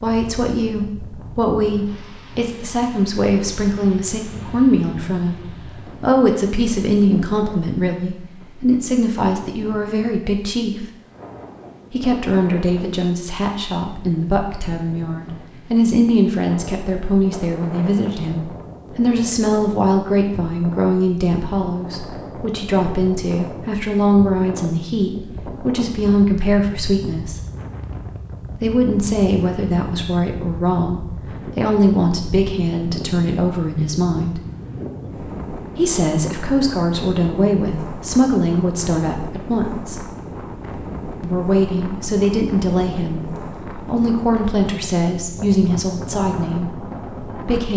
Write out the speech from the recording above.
Why, it's the Sacham's way of sprinkling the sacred cornmeal in front of. Oh, it's a piece of Indian compliment, really, and it signifies that you are a very big chief. He kept her under David Jones's hat shop in the Buck Tavern yard, and his Indian friends kept their ponies there when they visited him. And there's a smell of wild grapevine growing in damp hollows, which you drop into after long rides in the heat, which is beyond compare for sweetness. They wouldn't say whether that was right or wrong. They only wanted Big Hand to turn it over in his mind. He says if Coast Guards were done away with, smuggling would start up at once. We're waiting, so they didn't delay him. Only Cornplanter says, using his old side name, Big Hand.